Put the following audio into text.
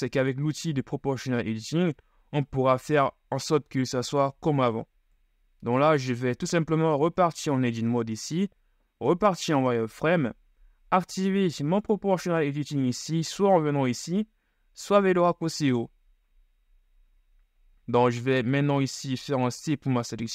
c'est qu'avec l'outil de Proportional Editing, on pourra faire en sorte que ça soit comme avant. Donc là, je vais tout simplement repartir en Edit Mode ici, repartir en Wireframe, activer mon Proportional Editing ici, soit en venant ici, soit avec le raccourci haut. Donc je vais maintenant ici faire un C pour ma sélection.